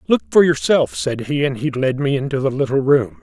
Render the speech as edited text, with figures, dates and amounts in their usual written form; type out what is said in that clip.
"Look for yourself," said he, and he led me into the little room.